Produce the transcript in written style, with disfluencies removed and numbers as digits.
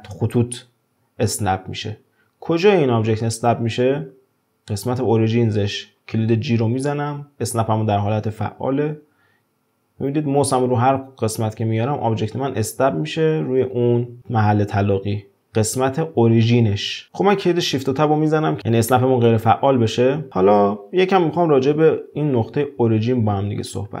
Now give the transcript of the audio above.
خطوط اسنپ میشه. کجا این آبجکت اسنپ میشه؟ قسمت اوریجینزش کلید جی رو میزنم، اسنپمو در حالت فعاله. میبینید موسم رو هر قسمت که میارم آبجکت من اسنپ میشه روی اون محل تلاقی، قسمت اوریجینش. خب من کلید شیفت و تب رو میزنم یعنی اسنپمون غیر فعال بشه. حالا یکم میخوام راجع به این نقطه اوریجین با هم دیگه صحبت